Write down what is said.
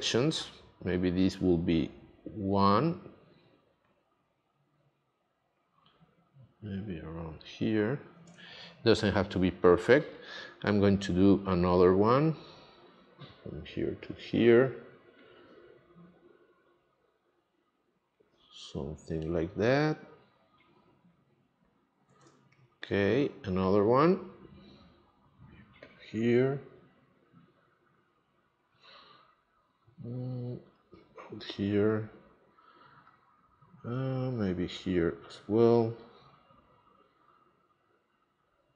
sections. Maybe this will be 1, maybe around here. Doesn't have to be perfect. I'm going to do another one from here to here, something like that. Okay, another one here, here, maybe here as well.